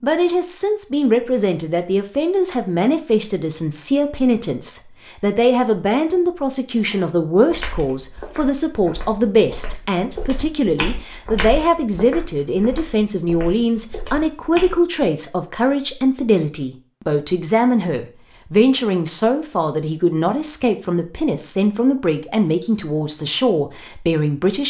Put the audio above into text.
But it has since been represented that the offenders have manifested a sincere penitence, that they have abandoned the prosecution of the worst cause for the support of the best, and, particularly, that they have exhibited in the defense of New Orleans unequivocal traits of courage and fidelity, both to examine her, venturing so far that he could not escape from the pinnace sent from the brig and making towards the shore, bearing British